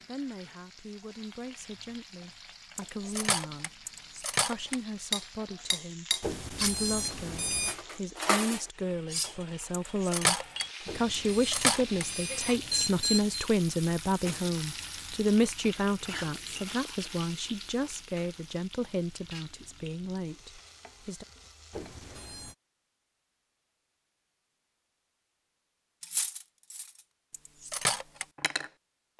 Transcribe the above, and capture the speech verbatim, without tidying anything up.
Then mayhap he would embrace her gently, like a real man, crushing her soft body to him, and loved her, his earnest girlie, for herself alone, because she wished to goodness they'd take the snotty-nosed twins and their babby home, to the mischief out of that, so that was why she just gave a gentle hint about its being late. His